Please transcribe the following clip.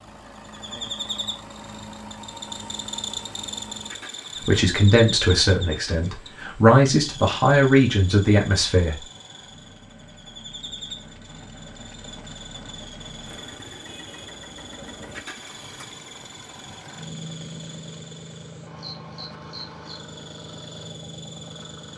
which is condensed to a certain extent, rises to the higher regions of the atmosphere.